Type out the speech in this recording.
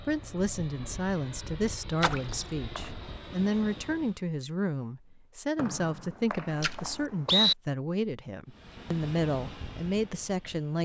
Prince listened in silence to this startling speech, and then returning to his room, set himself to think about the certain death that awaited him in the middle, and made the section